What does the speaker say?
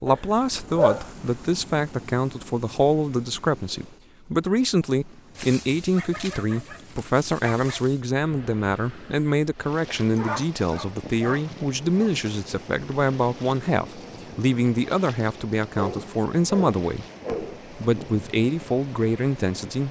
Laplace thought that this fact accounted for the whole of the discrepancy, but recently, in 1853, Professor Adams re-examined the matter and made a correction in the details of the theory which diminishes its effect by about 1/2, leaving the other half to be accounted for in some other way, but with 80-fold greater intensity